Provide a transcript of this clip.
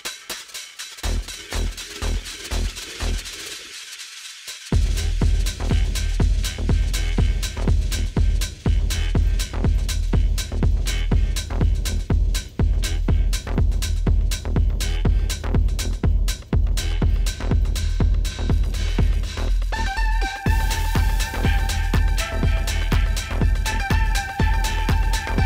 (no speech)